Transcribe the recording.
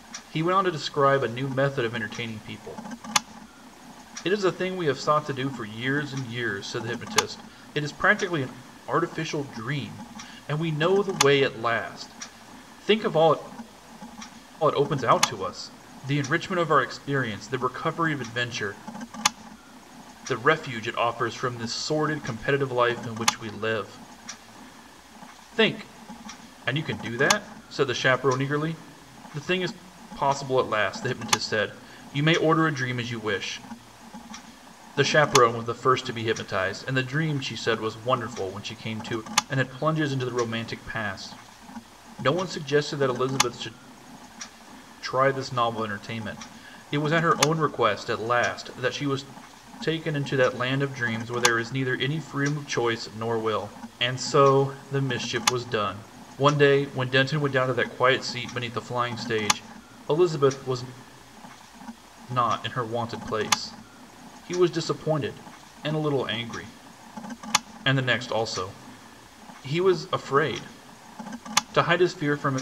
He went on to describe a new method of entertaining people. "It is a thing we have sought to do for years and years," said the hypnotist. "It is practically an artificial dream, and we know the way at last. Think of all it opens out to us. The enrichment of our experience, the recovery of adventure, the refuge it offers from this sordid competitive life in which we live. Think." "And you can do that?" said the chaperone eagerly. "The thing is possible at last," the hypnotist said. "You may order a dream as you wish." The chaperone was the first to be hypnotized, and the dream, she said, was wonderful when she came to it, and had plunges into the romantic past. No one suggested that Elizabeth should try this novel entertainment. It was at her own request, at last, that she was taken into that land of dreams where there is neither any freedom of choice nor will. And so the mischief was done. One day, when Denton went down to that quiet seat beneath the flying stage, Elizabeth was not in her wonted place. He was disappointed, and a little angry. And the next also. He was afraid. To hide his fear from